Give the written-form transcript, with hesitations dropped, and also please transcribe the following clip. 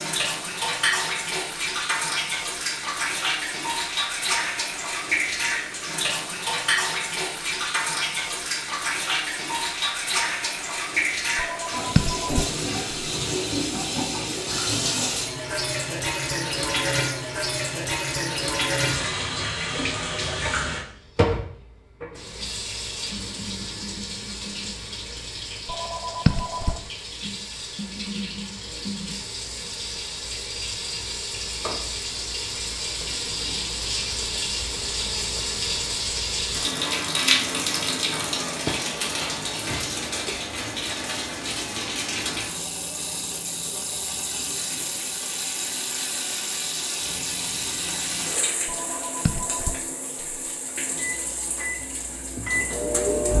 (no speech)